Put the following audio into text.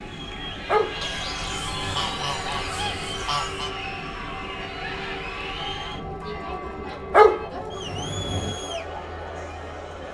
(no speech)